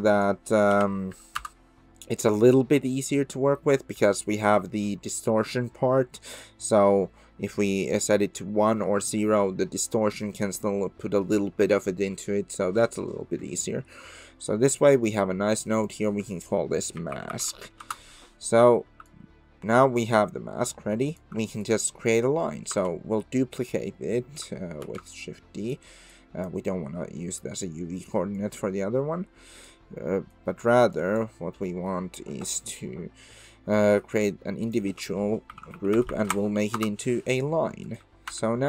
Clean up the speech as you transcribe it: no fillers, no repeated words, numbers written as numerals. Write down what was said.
that it's a little bit easier to work with because we have the distortion part. So if we set it to 1 or 0, the distortion can still put a little bit of it into it, so that's a little bit easier. So this way we have a nice node here, we can call this mask. So now we have the mask ready, we can just create a line. So we'll duplicate it with Shift D. We don't want to use it as a UV coordinate for the other one. But rather what we want is to create an individual group, and we'll make it into a line. So now